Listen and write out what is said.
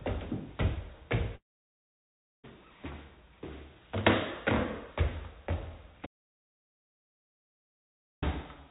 (no speech)